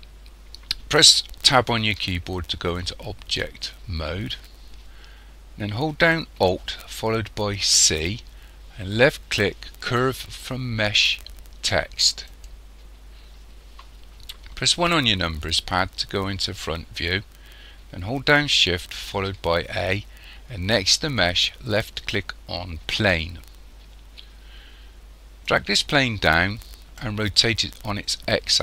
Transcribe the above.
Press Tab on your keyboard to go into object mode, then hold down Alt followed by C and left click Curve from Mesh Text. Press 1 on your numbers pad to go into front view, then hold down Shift followed by A, and next to Mesh left click on Plane. Drag this plane down and rotate it on its X